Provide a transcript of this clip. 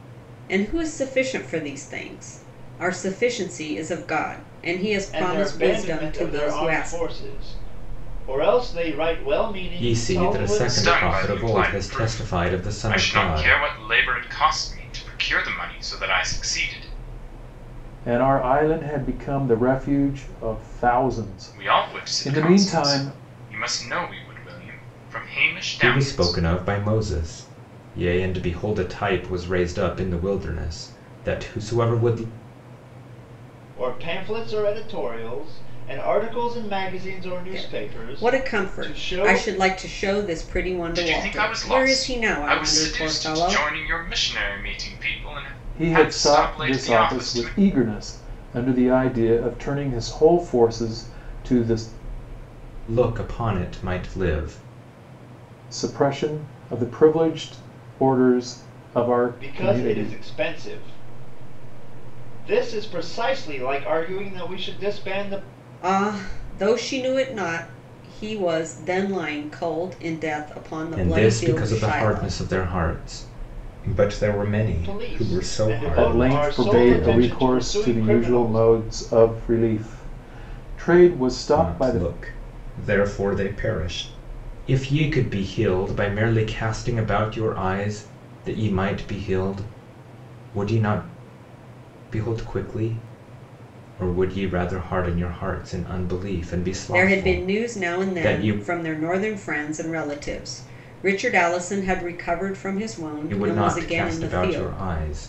And who is sufficient for these things? Our sufficiency is of God, and He has promised wisdom to those who ask. Or else they write well-meaning. Ye see that a second prophet of old has testified of the Son of God. I should not care what labor it cost me to procure the money so that I succeeded. And our island had become the refuge of thousands. We all wished. In the meantime, you must know we would, William, from Hamish downwards. He was spoken of by Moses. Yea, and behold, a type was raised up in the wilderness, that whosoever would... Or pamphlets or editorials, and articles in magazines or newspapers. What a comfort. I should like to show this pretty one to Walter. Did you think I was lost? Where is he now, I wonder, poor fellow? Joining your missionary meeting, people, and he had sought this office with eagerness, under the idea of turning his whole forces to this look upon it might live. Suppression of the privileged orders of our community. It is expensive. This is precisely like arguing that we should disband the... though she knew it not, he was then lying cold in death upon the bloody field of Shiloh. And this because of the hardness of their hearts. But there were many who were so hard. At length forbade a recourse to the usual modes of relief. Trade was stopped by the... Look, therefore they perished. If ye could be healed by merely casting about your eyes, that ye might be healed, would ye not behold quickly? Or would ye rather harden your hearts in unbelief and be slothful? There had been news now and then from their northern friends and relatives. Richard Allison had recovered from his wound and was again in the field.